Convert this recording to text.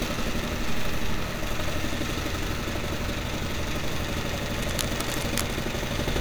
(no speech)